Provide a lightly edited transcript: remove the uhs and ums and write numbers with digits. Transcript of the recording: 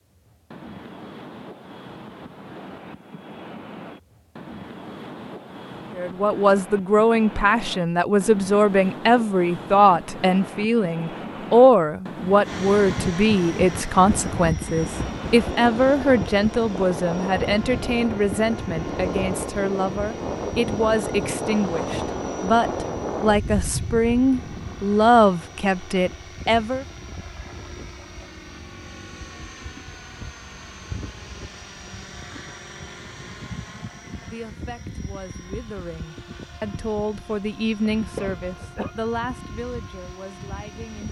What was the growing passion that was absorbing every thought and feeling, or what were to be its consequences? If ever her gentle bosom had entertained resentment against her lover, it was extinguished, but, like a spring, love kept it ever. The effect was withering. Had told for the evening service. The last villager was lagging in